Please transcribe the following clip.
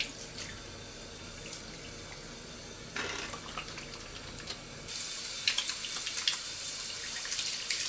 (no speech)